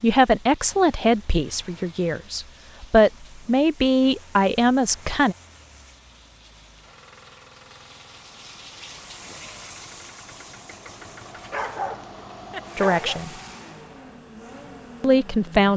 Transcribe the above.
You have an excellent headpiece for your years, but maybe I am as cunning. Direction. Confound